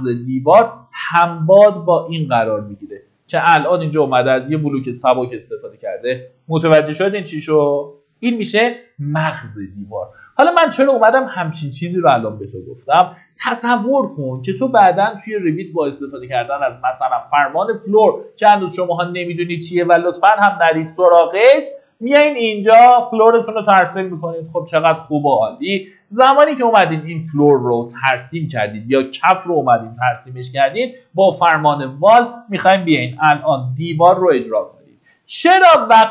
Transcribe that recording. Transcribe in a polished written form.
دیوار همباد با این قرار میگیره که الان اینجا اومده از یه بلوک سبک استفاده کرده. متوجه شدین چی شو؟ این میشه مغز دیوار. حالا من چرا اومدم همچین چیزی رو الان به تو گفتم؟ تصور کن که تو بعداً توی ریویت با استفاده کردن از مثلا فرمان فلور که هنوز شماها نمیدونید چیه و لطفاً هم نرید سراغش، میایین اینجا فلورتون رو ترسیم میکنید. خب چقدر خوب و عالی. زمانی که اومدین این فلور رو ترسیم کردید یا کف رو اومدین ترسیمش کردید، با فرمان وال میخوایم بیاین الان دیوار رو اجرا کنید. چرا